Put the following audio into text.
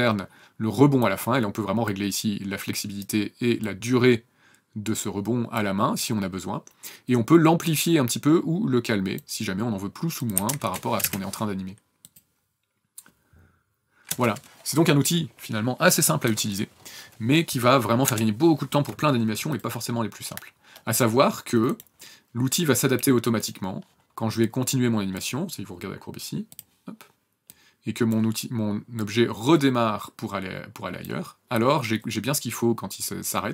le rebond à la fin, et là on peut vraiment régler ici la flexibilité et la durée de ce rebond à la main, si on a besoin, et on peut l'amplifier un petit peu ou le calmer, si jamais on en veut plus ou moins par rapport à ce qu'on est en train d'animer. Voilà, c'est donc un outil finalement assez simple à utiliser, mais qui va vraiment faire gagner beaucoup de temps pour plein d'animations et pas forcément les plus simples. À savoir que l'outil va s'adapter automatiquement quand je vais continuer mon animation, si vous regardez la courbe ici, hop, et que mon objet redémarre pour aller ailleurs, alors j'ai bien ce qu'il faut quand il s'arrête.